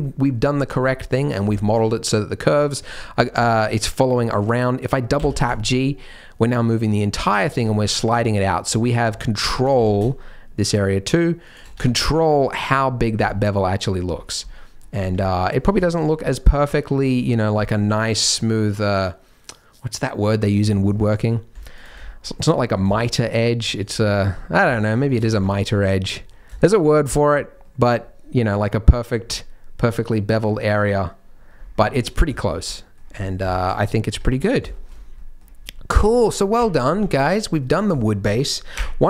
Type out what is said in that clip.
we've done the correct thing and we've modeled it so that the curves, it's following around. If I double tap G, we're now moving the entire thing and we're sliding it out. So we have control this area too, control how big that bevel actually looks. And it probably doesn't look as perfectly, you know, like a nice smooth, what's that word they use in woodworking? It's not like a mitre edge. It's a, I don't know, maybe it is a mitre edge. There's a word for it, but you know, like a perfectly beveled area, but it's pretty close. And I think it's pretty good. Cool, so well done guys. We've done the wood base.